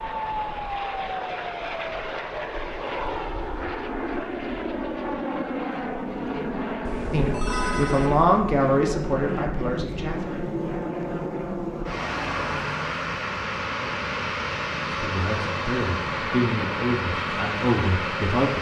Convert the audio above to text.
With a long gallery supported by pillars of jasper.